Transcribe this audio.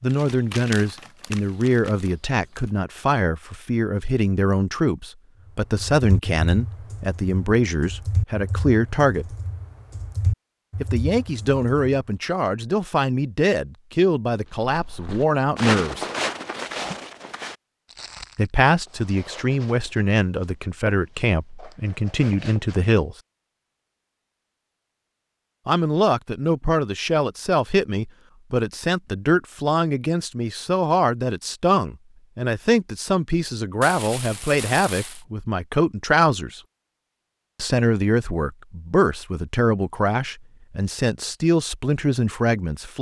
The Northern gunners in the rear of the attack could not fire for fear of hitting their own troops, but the Southern cannon at the embrasures had a clear target. If the Yankees don't hurry up and charge, they'll find me dead, killed by the collapse of worn-out nerves. They passed to the extreme western end of the Confederate camp and continued into the hills. I'm in luck that no part of the shell itself hit me, but it sent the dirt flying against me so hard that it stung, and I think that some pieces of gravel have played havoc with my coat and trousers. The center of the earthwork burst with a terrible crash and sent steel splinters and fragments flying.